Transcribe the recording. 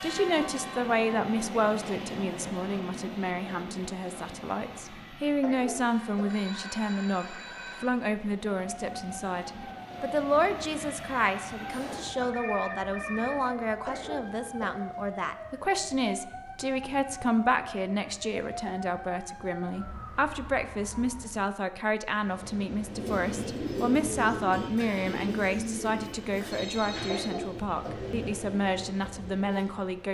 Did you notice the way that Miss Wells looked at me this morning? Muttered Mary Hampton to her satellites. Hearing no sound from within, she turned the knob, flung open the door and stepped inside. But the Lord Jesus Christ had come to show the world that it was no longer a question of this mountain or that. The question is, do we care to come back here next year? Returned Alberta grimly. After breakfast, Mr. Southard carried Anne off to meet Mr. Forrest, while Miss Southard, Miriam and Grace decided to go for a drive through Central Park, completely submerged in that of the melancholy